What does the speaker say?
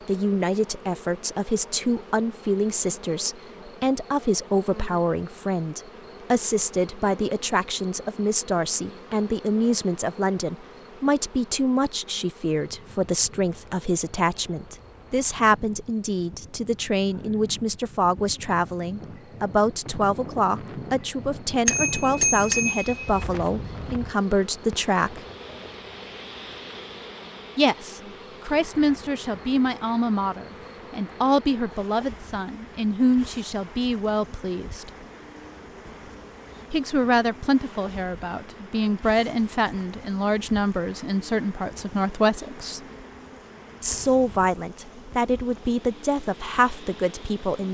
the united efforts of his two unfeeling sisters and of his overpowering friend, assisted by the attractions of Miss Darcy and the amusements of London, might be too much, she feared, for the strength of his attachment. This happened indeed to the train in which Mr. Fogg was travelling. About 12 o'clock, a troop of 10 or 12,000 head of buffalo encumbered the track. Yes, Christminster shall be my alma mater, and I'll be her beloved son, in whom she shall be well pleased. Pigs were rather plentiful hereabout, being bred and fattened in large numbers in certain parts of North Wessex. So violent that it would be the death of half the good people in